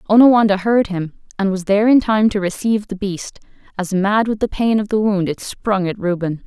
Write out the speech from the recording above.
Onawandah heard him, and was there in time to receive the beast, as mad with the pain of the wound it sprung at Reuben.